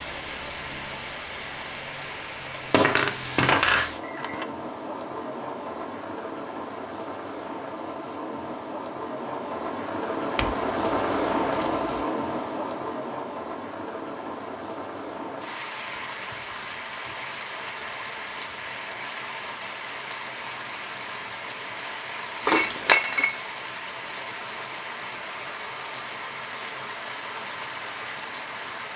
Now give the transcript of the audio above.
(no speech)